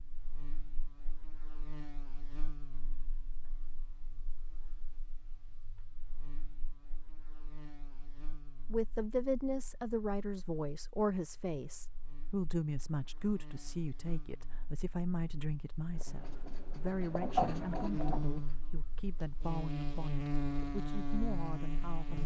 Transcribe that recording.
with the vividness of the writer's voice or his face. "It will do me as much good to see you take it as if I might drink it myself. Very wretched and uncomfortable, you'll keep that bow in your bonnet, which is more than half a